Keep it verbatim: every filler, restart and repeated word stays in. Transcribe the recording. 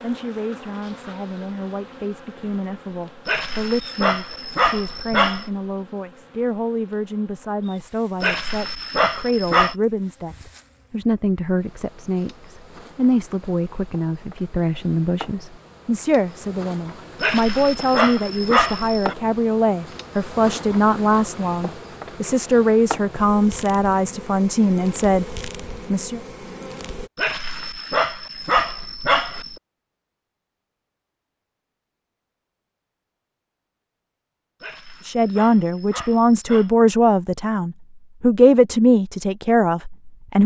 Then she raised her arms to heaven, and her white face became ineffable. Her lips moved. She was praying in a low voice. "Dear Holy Virgin, beside my stove I have set a cradle with ribbons decked. There's nothing to hurt except snakes, and they slip away quick enough if you thrash in the bushes." "Monsieur," said the woman, "my boy tells me that you wish to hire a cabriolet." Her flush did not last long. The sister raised her calm, sad eyes to Fantine, and said, "Monsieur." "The shed yonder, which belongs to a bourgeois of the town, who gave it to me to take care of, and